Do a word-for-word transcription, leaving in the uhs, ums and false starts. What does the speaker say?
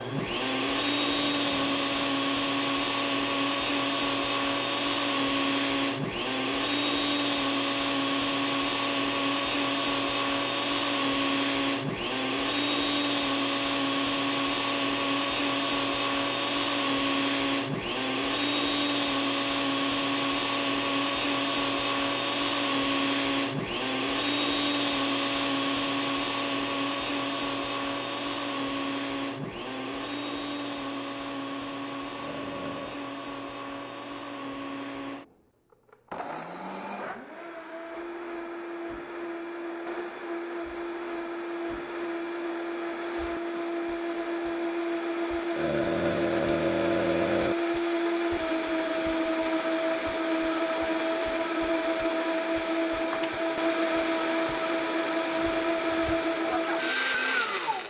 (no speech)